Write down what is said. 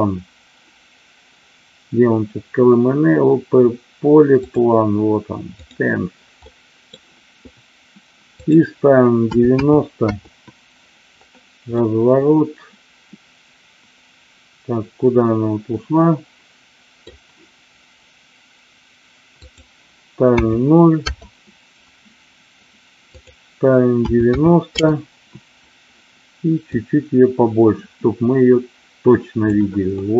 Делаем КЛМН, ОП, полиплан, вот он, тенс. И ставим 90. Разворот. Так, куда она вот ушла? Ставим 0. Ставим 90. И чуть-чуть ее побольше, чтобы мы ее точно видели.